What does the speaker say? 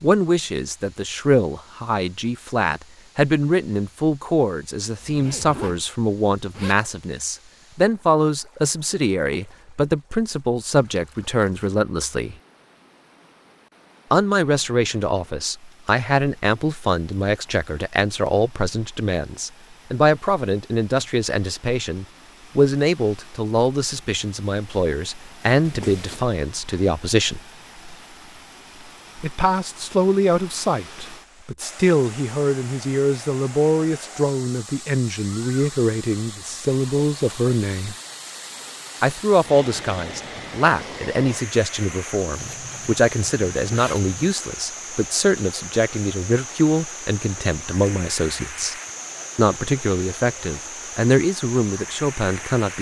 One wishes that the shrill, high G-flat had been written in full chords as the theme suffers from a want of massiveness. Then follows a subsidiary, but the principal subject returns relentlessly. On my restoration to office, I had an ample fund in my exchequer to answer all present demands, and by a provident and industrious anticipation, was enabled to lull the suspicions of my employers and to bid defiance to the opposition. It passed slowly out of sight, but still he heard in his ears the laborious drone of the engine reiterating the syllables of her name. I threw off all disguise, laughed at any suggestion of reform, which I considered as not only useless, but certain of subjecting me to ridicule and contempt among my associates. Not particularly effective, and there is a rumor that Chopin cannot be